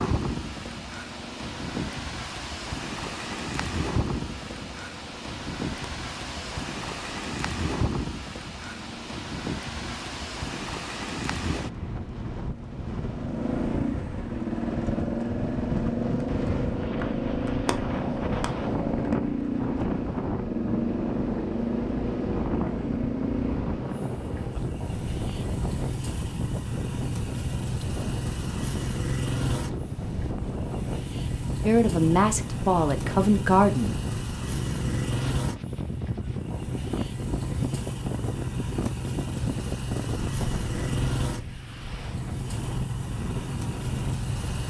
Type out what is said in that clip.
Heard of a masked ball at Covent Garden.